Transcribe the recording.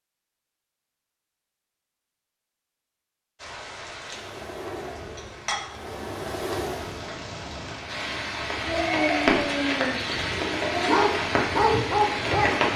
(no speech)